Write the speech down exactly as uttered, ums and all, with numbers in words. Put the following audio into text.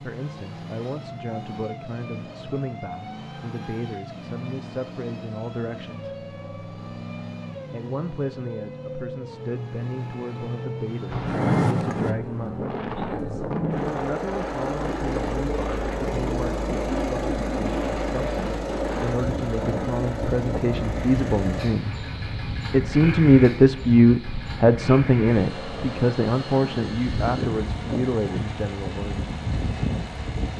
For instance, I once dreamt about a kind of swimming bath where the bathers suddenly separated in all directions. At one place on the edge, a person stood bending toward one of the bathers, trying to drag him up. Another was following through the blue bar, and worked in order to make a common presentation feasible in dreams. It seemed to me that this view had something in it, because the unfortunate youth afterwards mutilated his genital organs.